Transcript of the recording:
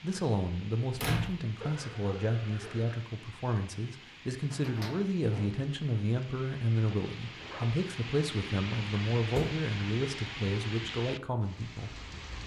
This alone, the most ancient and classical of Japanese theatrical performances, is considered worthy of the attention of the emperor and the nobility, and takes the place with them of the more vulgar and realistic plays which delight common people.